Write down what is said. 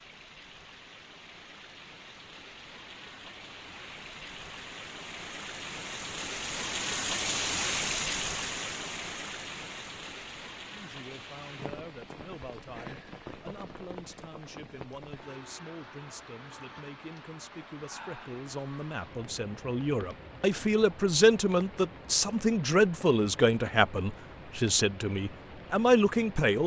Easier found her at Millville Time, an upland township in one of those small princedoms that make inconspicuous freckles on the map of Central Europe. "I feel a presentiment that something dreadful is going to happen," she said to me. "Am I looking pale?"